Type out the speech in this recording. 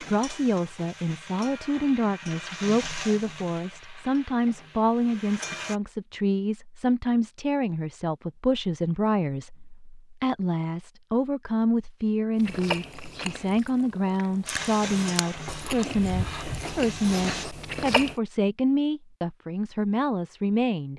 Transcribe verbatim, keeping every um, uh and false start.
Graciosa, in solitude and darkness, groped through the forest, sometimes falling against the trunks of trees, sometimes tearing herself with bushes and briars. At last, overcome with fear and grief, she sank on the ground, sobbing out, "Percinet, Percinet, have you forsaken me?" Sufferings her malice remained.